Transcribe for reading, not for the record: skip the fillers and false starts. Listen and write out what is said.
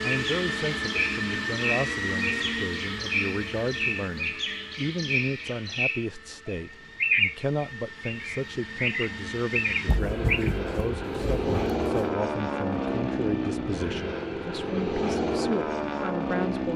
I am very sensible from your generosity on this occasion of your regard to learning, even in its unhappiest state, and cannot but think such a temper deserving of the gratitude of those who suffer so often from a contrary disposition. Just one piece of suet, Farmer Brown's boy.